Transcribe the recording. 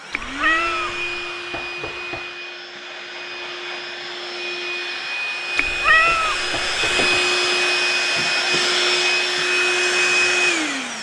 (no speech)